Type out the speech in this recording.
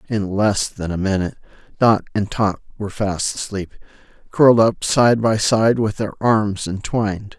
In less than a minute, Dot and Tot were fast asleep, curled up side by side with their arms entwined.